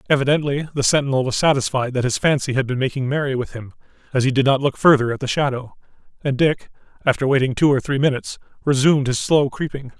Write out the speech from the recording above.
Evidently, the sentinel was satisfied that his fancy had been making merry with him, as he did not look further at the shadow, and Dick, after waiting 2 or 3 minutes, resumed his slow creeping.